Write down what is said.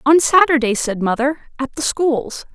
"On Saturday," said Mother, "at the schools."